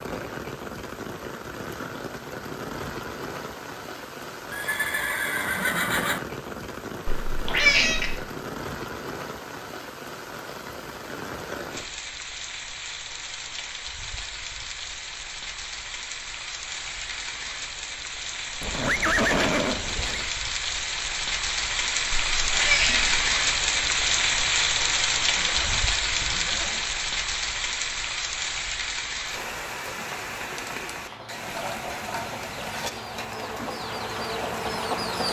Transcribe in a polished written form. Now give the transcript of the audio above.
(no speech)